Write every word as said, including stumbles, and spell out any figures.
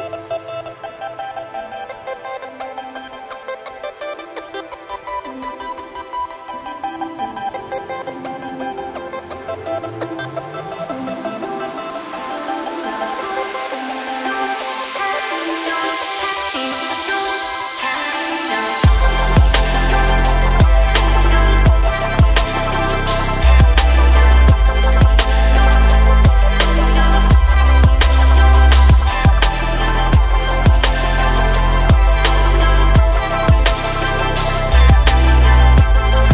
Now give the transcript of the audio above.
(no speech)